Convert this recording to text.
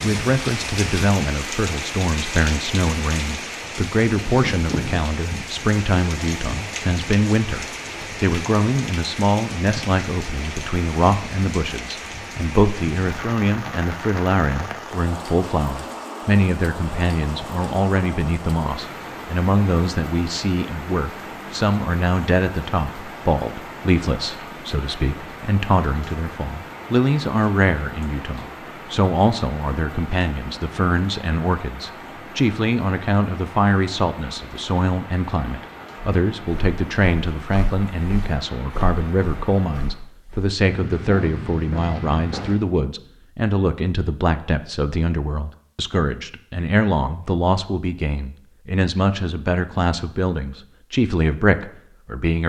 With reference to the development of fertile storms bearing snow and rain, the greater portion of the calendar, springtime of Utah, has been winter. They were growing in a small, nest-like opening between the rock and the bushes, and both the erythronium and the fritillarium were in full flower. Many of their companions are already beneath the moss, and among those that we see at work, some are now dead at the top, bald, leafless, so to speak, and tottering to their fall. Lilies are rare in Utah. So also are their companions, the ferns and orchids, chiefly on account of the fiery saltness of the soil and climate. Others will take the train to the Franklin and Newcastle or Carbon River coal mines for the sake of the 30 or 40-mile rides through the woods and to look into the black depths of the underworld. Discouraged, and ere long the loss will be gain, inasmuch as a better class of buildings, chiefly of brick, are being